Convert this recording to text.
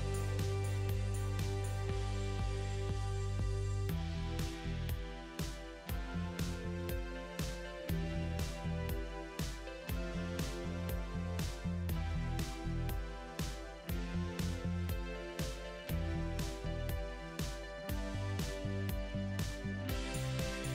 (no speech)